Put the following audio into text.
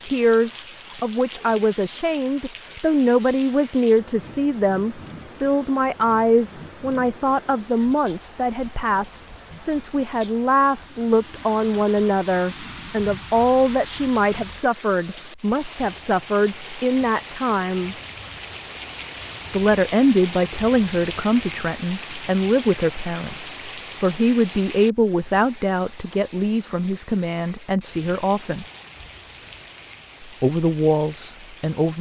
Tears, of which I was ashamed, though nobody was near to see them, filled my eyes when I thought of the months that had passed since we had last looked on one another, and of all that she might have suffered, must have suffered, in that time. The letter ended by telling her to come to Trenton and live with her parents, for he would be able without doubt to get leave from his command and see her often. Over the walls and over